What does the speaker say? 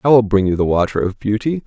I will bring you the water of beauty.